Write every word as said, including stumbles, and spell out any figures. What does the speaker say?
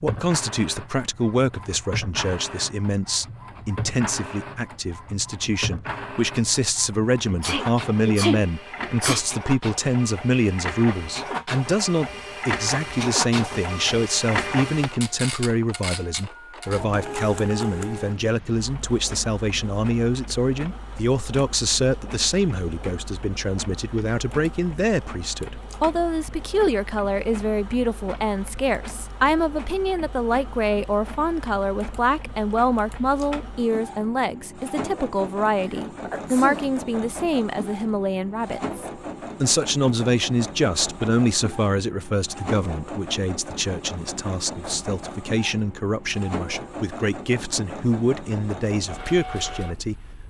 What constitutes the practical work of this Russian church, this immense, intensively active institution, which consists of a regiment of half a million men and costs the people tens of millions of rubles? And does not exactly the same thing show itself even in contemporary revivalism, the revived Calvinism and evangelicalism to which the Salvation Army owes its origin? The Orthodox assert that the same Holy Ghost has been transmitted without a break in their priesthood. Although this peculiar color is very beautiful and scarce, I am of opinion that the light gray or fawn color with black and well-marked muzzle, ears, and legs is the typical variety, the markings being the same as the Himalayan rabbits. And such an observation is just, but only so far as it refers to the government, which aids the church in its task of stultification and corruption in Russia, with great gifts, and who would, in the days of pure Christianity,